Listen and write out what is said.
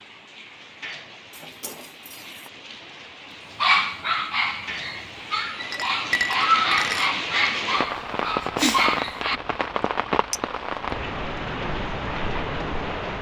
(no speech)